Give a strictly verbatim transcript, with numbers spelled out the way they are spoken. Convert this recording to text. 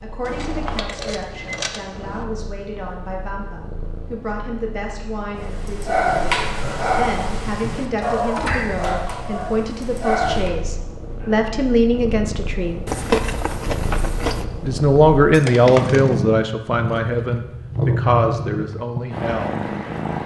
According to the Count's direction, Danglars was waited on by Vampa, who brought him the best wine and fruits of the day. Then, having conducted him to the road and pointed to the post-chaise, left him leaning against a tree. It is no longer in the olive hills that I shall find my heaven, because there is only hell.